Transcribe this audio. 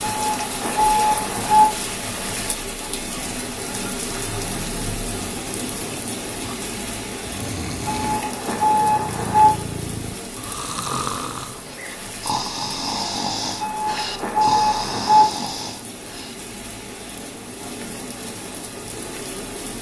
(no speech)